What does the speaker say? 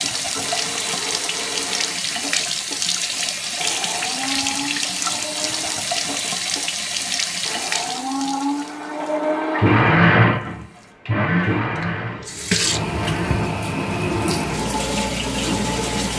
(no speech)